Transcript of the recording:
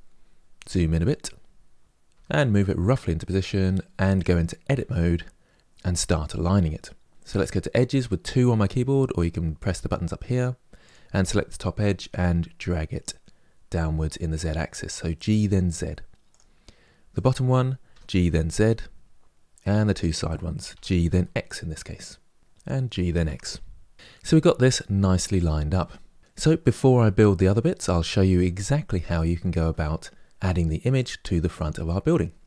Zoom in a bit and move it roughly into position and go into edit mode and start aligning it. So let's go to edges with 2 on my keyboard, or you can press the buttons up here and select the top edge and drag it downwards in the Z axis. So G then Z. The bottom one, G then Z, and the 2 side ones, G then X in this case, and G then X. So we've got this nicely lined up. So before I build the other bits, I'll show you exactly how you can go about adding the image to the front of our building.